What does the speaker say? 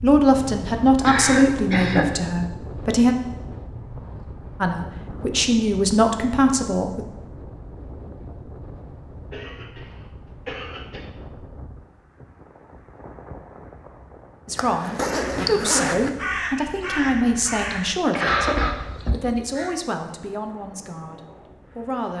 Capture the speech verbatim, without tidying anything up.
Lord Lufton had not absolutely made love to her, but he had Anna, which she knew was not compatible with It's wrong. I hope so, and I think I may say I'm sure of it. But then it's always well to be on one's guard, or rather